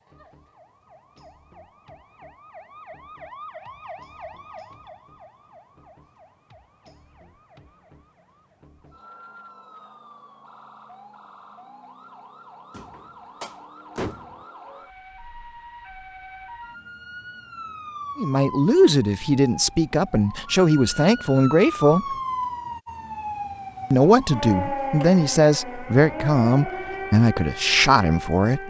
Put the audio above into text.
He might lose it if he didn't speak up and show he was thankful and grateful. I know what to do. And then he says, very calm, and I could have shot him for it,